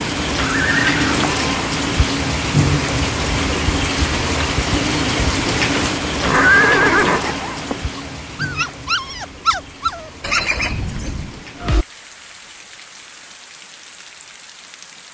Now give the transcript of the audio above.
(no speech)